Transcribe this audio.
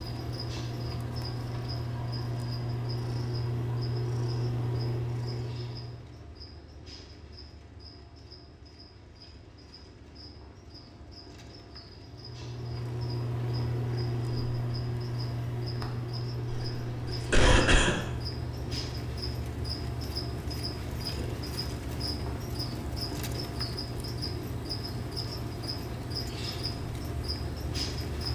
(no speech)